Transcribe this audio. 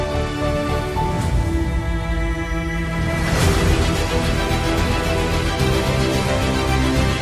(no speech)